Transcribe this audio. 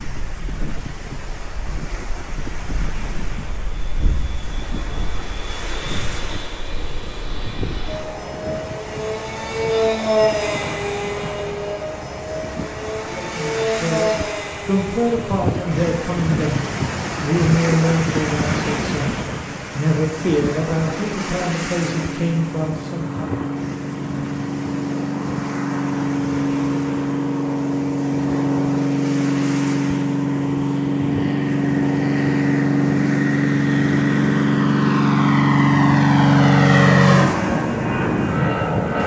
To further part in their coming days, we may learn for us also, never fear about it, because it came to us somehow.